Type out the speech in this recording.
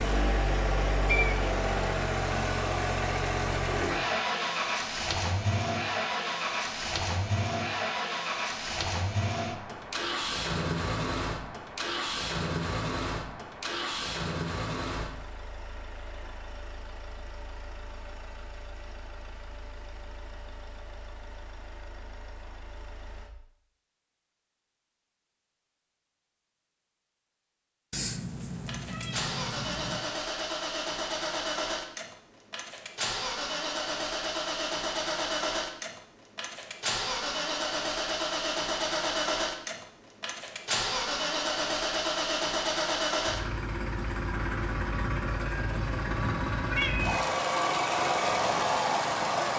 (no speech)